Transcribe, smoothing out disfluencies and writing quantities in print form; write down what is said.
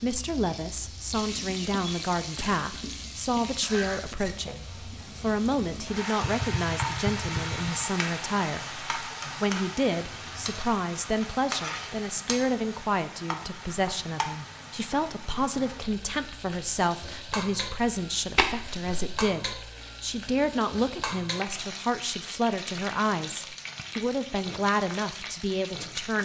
Mr. Levice, sauntering down the garden path, saw the trio approaching. For a moment he did not recognize the gentleman in his summer attire. When he did, surprise, then pleasure, then a spirit of inquietude took possession of him. She felt a positive contempt for herself that his presence should affect her as it did. She dared not look at him lest her heart should flutter to her eyes. She would have been glad enough to be able to turn